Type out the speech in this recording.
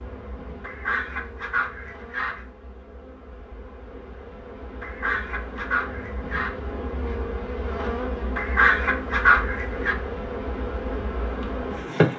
(no speech)